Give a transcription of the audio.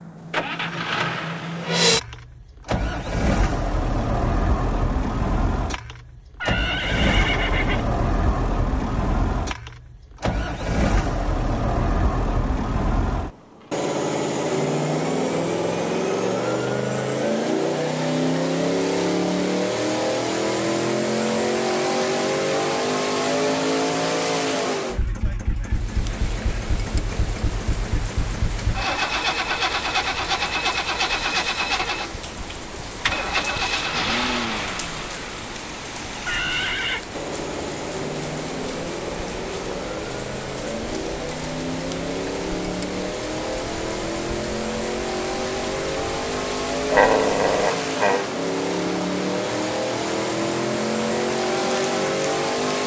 (no speech)